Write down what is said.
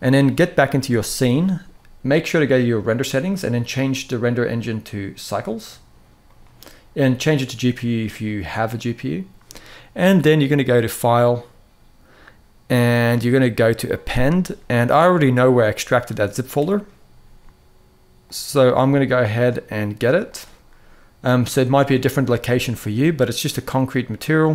And then get back into your scene. Make sure to go to your render settings and then change the render engine to cycles. And change it to GPU if you have a GPU. And then you're going to go to File. And you're going to go to Append. And I already know where I extracted that zip folder. So I'm going to go ahead and get it. So it might be a different location for you, but it's just a concrete material.